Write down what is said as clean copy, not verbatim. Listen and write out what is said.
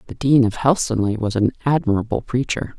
The Dean of Helstonleigh was an admirable preacher.